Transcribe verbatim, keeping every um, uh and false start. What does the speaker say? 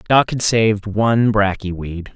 Doc had saved one bracky weed,